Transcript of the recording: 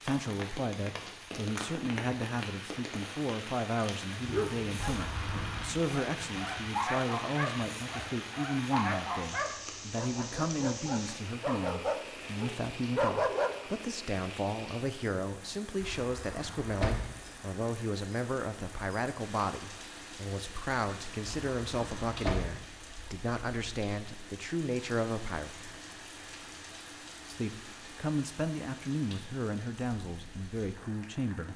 Sancho replied that, though he certainly had the habit of sleeping 4 or 5 hours in the heat of the day in summer, to serve her excellence he would try with all his might not to sleep even one that day, and that he would come in obedience to her command, and with that he went out. But this downfall of a hero simply shows that Esquimalt, although he was a member of the piratical body, and was proud to consider himself a buccaneer, did not understand the true nature of a pirate. Sleep, come and spend the afternoon with her and her damsels in a very cool chamber.